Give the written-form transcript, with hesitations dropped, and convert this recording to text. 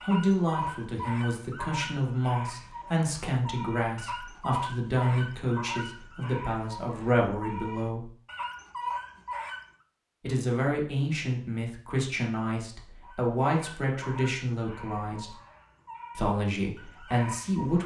How delightful to him was the cushion of moss and scanty grass after the downy coaches of the palace of revelry below. It is a very ancient myth Christianized, a widespread tradition localized mythology, and see what